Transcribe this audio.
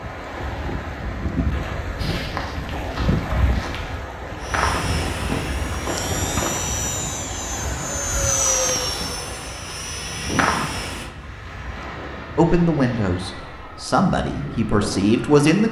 Opened the windows. Somebody, he perceived, was in the